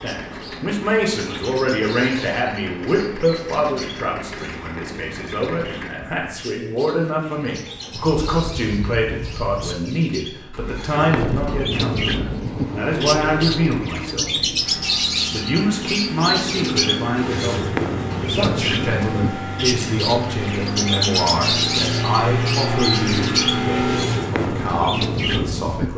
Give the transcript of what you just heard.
Miss Mason has already arranged to have me whip her father's trout string when this case is over, and that's reward enough for me. Of course, costume played its part when needed, but the time had not yet come for that. That is why I revealed myself to you. But you must keep my secret if I am to help you. Such, gentlemen, is the object of the memoir that I offer you today. Calm, philosophical